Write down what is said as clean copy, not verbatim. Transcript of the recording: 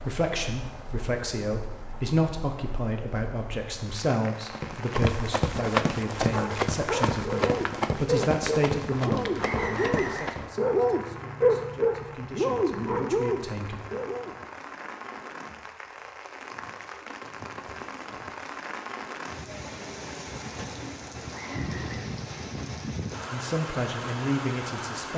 Reflection, reflexio, is not occupied about objects themselves for the purpose of directly obtaining conceptions of them, but is that state of the mind that set ourselves to discover subjective conditions under which we obtain and some pleasure in leaving it in suspense